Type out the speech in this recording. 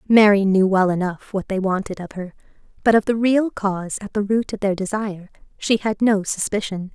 Mary knew well enough what they wanted of her, but of the real cause at the root of their desire she had no suspicion.